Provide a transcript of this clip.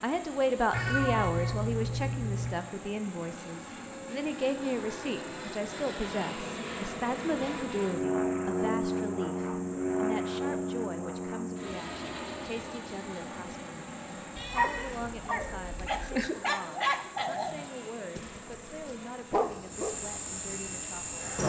I had to wait about 3 hours while he was checking the stuff with the invoices, and then he gave me a receipt, which I still possess. A spasm of incredulity, a vast relief, and that sharp joy which comes of reaction, chased each other across my mind, crawled along at my side like a train of dogs, not saying a word, but clearly not approving of this wet and dirty metropolis.